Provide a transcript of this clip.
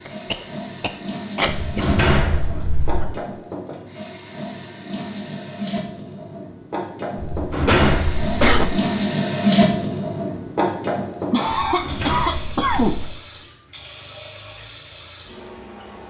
(no speech)